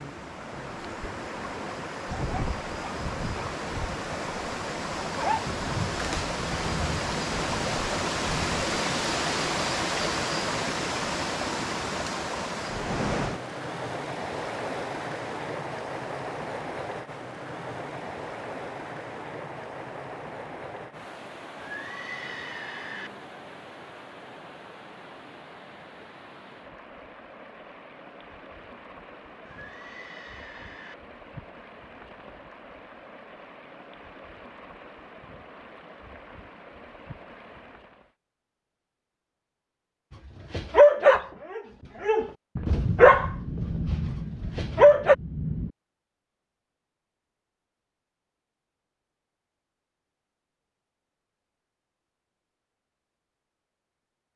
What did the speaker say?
(no speech)